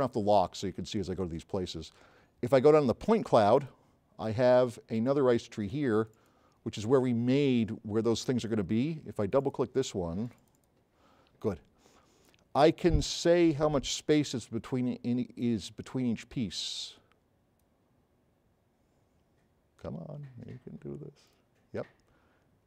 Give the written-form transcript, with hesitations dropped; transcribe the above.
off the lock so you can see as I go to these places. If I go down to the point cloud, I have another ice tree here, which is where we made where those things are going to be. If I double click this one, good. I can say how much space is between each piece. Come on, you can do this. Yep.